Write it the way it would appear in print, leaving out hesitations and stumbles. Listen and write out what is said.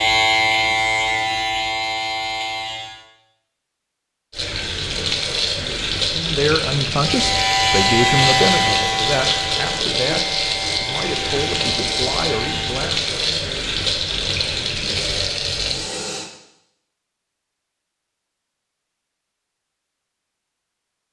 They're unconscious. They gave him the benefit of that. After that, he might have told if he could fly or eat glass.